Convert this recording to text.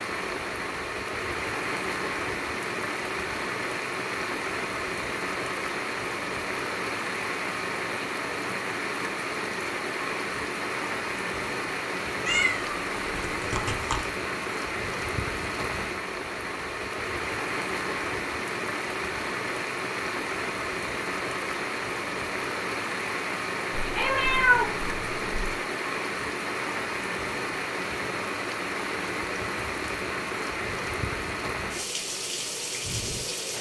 (no speech)